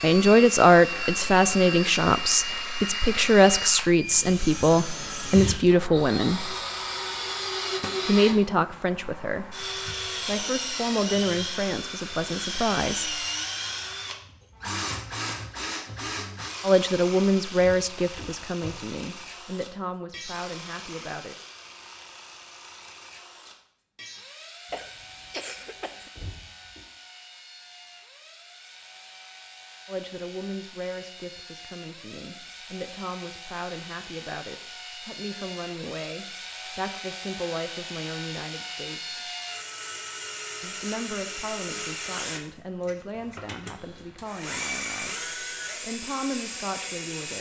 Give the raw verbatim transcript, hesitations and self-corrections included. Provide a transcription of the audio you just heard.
I enjoyed its art, its fascinating shops, its picturesque streets and people, and its beautiful women. He made me talk French with her. My first formal dinner in France was a pleasant surprise. Knowledge that a woman's rarest gift was coming to me, and that Tom was proud and happy about it. Knowledge that a woman's rarest gift was coming to me, and that Tom was proud and happy about it, kept me from running away, back to the simple life of my own United States. The Member of Parliament from Scotland and Lord Lansdowne happened to be calling when I arrived, and Tom and the Scotch lady were there.